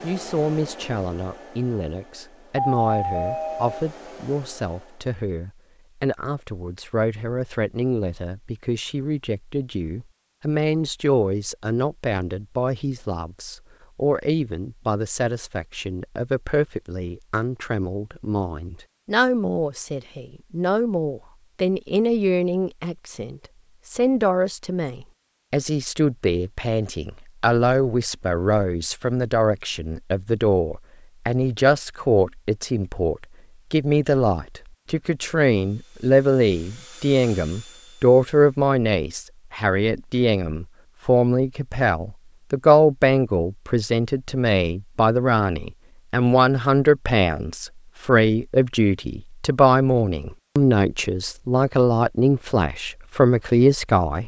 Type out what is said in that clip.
You saw Miss Challoner in Lenox, admired her, offered yourself to her, and afterwards wrote her a threatening letter because she rejected you. A man's joys are not bounded by his loves, or even by the satisfaction of a perfectly untrammelled mind." "No more," said he, "no more." Then in a yearning accent, "Send Doris to me." As he stood there panting, a low whisper rose from the direction of the door, and he just caught its import. "Give me the light. To Katrine Leveille D'Enghien, daughter of my niece, Harriet D'Enghien, formerly Capel, the gold bangle presented to me by the Ranee, and £100, free of duty, to buy mourning." Some natures, like a lightning flash from a clear sky,